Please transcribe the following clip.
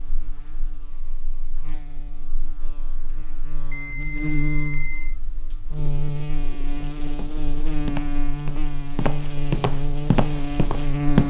(no speech)